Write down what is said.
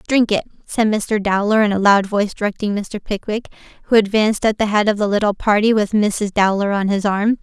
"Drink it," said Mr. Dowler in a loud voice, directing Mr. Pickwick, who advanced at the head of the little party with Mrs. Dowler on his arm.